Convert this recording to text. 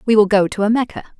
We will go to a Mecca.